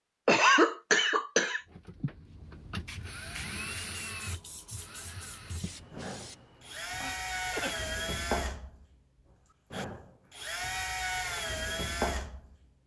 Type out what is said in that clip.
(no speech)